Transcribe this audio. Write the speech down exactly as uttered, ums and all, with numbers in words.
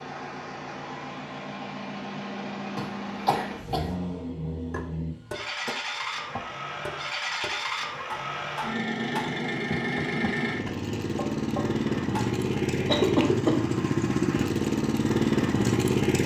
(no speech)